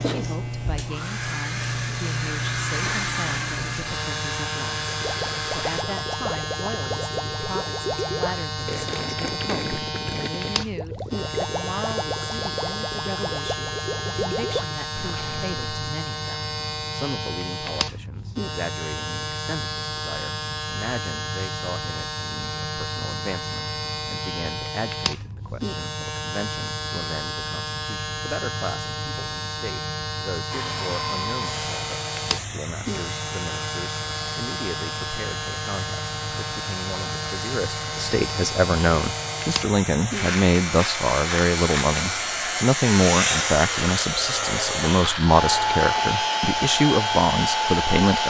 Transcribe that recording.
She hoped by gaining time to emerge safe and sound from the difficulties at last, for at that time royalists in the provinces flattered themselves with the hope, whether renewed, that the morrow would see the end of the Revolution, a conviction that proved fatal to many of them. Some of the leading politicians, exaggerating the extent of this desire, imagined they saw in it a means of personal advancement, and began to agitate the question of a convention to amend the constitution. The better class of people in the state, those heretofore unknown to politics, the schoolmasters, the ministers, immediately prepared for the contest, which became one of the severest the state has ever known. Mr. Lincoln had made thus far very little money, nothing more, in fact, than a subsistence of the most modest character. The issue of bonds for the payment